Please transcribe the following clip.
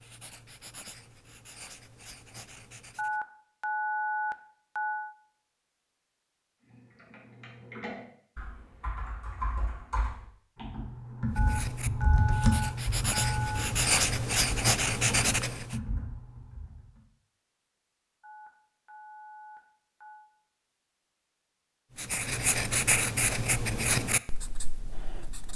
(no speech)